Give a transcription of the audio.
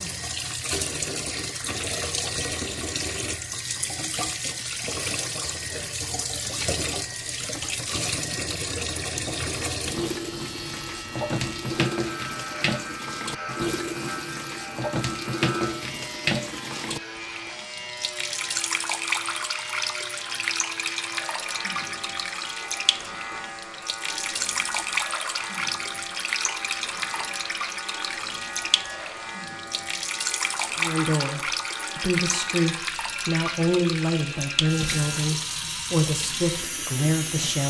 Door through the street, now only lighted by burning buildings or the swift glare of the shell.